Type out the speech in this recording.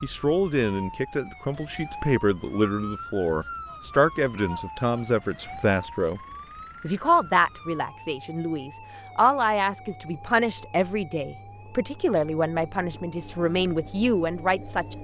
He strolled in and kicked at the crumpled sheets of paper that littered the floor, stark evidence of Tom's efforts with Astro. If you call that relaxation, Louise, all I ask is to be punished every day, particularly when my punishment is to remain with you and write such